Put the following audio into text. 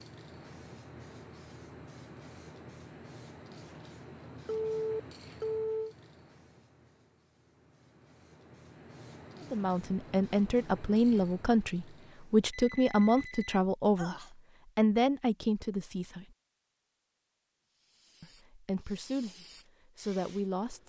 The mountain and entered a plain level country, which took me a month to travel over, and then I came to the seaside and pursued him, so that we lost